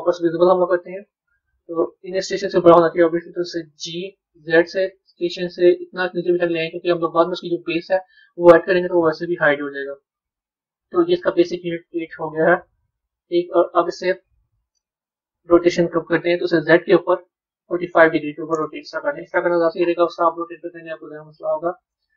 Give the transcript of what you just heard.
Focus visible हम लोग करते हैं तो इन स्टेशन से बड़ा होना चाहिए ऑब्वियसली, तो Z से स्टेशन से इतना नीचे भी ले आए क्योंकि हम लोग बाद में उसकी जो बेस है वो ऐड करेंगे तो वैसे भी हाइड हो जाएगा। तो ये इसका बेसिक यूनिट हो गया है ठीक। और अब इसे रोटेशन कब करते हैं तो इसे Z के ऊपर 45 डिग्री के ऊपर रोटेट करना है। इस तरह करना ज़्यादा रहेगा, उसका आप रोटेट करते हैं आपको ज़्यादा मसला होगा।